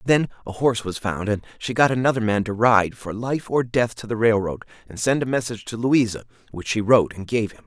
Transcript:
Then a horse was found, and she got another man to ride for life or death to the railroad and send a message to Louisa, which she wrote and gave him.